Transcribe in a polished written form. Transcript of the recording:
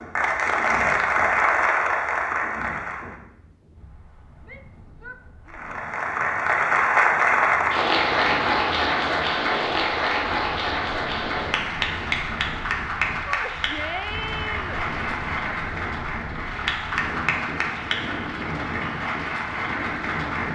(no speech)